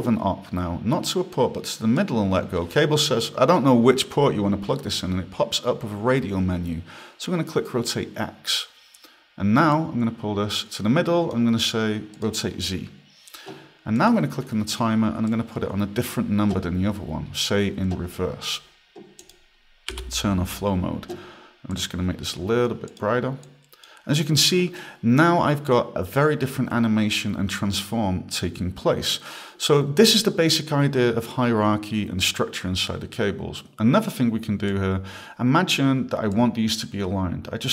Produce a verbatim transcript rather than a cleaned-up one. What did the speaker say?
up now, not to a port, but to the middle and let go. Cable says, I don't know which port you want to plug this in, and it pops up with a radial menu. So I'm going to click rotate X. And now I'm going to pull this to the middle, I'm going to say rotate Z. And now I'm going to click on the timer and I'm going to put it on a different number than the other one, say in reverse. Turn off flow mode. I'm just going to make this a little bit brighter. As you can see, now I've got a very different animation and transform taking place. So this is the basic idea of hierarchy and structure inside the cables. Another thing we can do here, imagine that I want these to be aligned. I just